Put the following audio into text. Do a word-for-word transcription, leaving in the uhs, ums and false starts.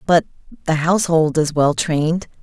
But the household is well trained,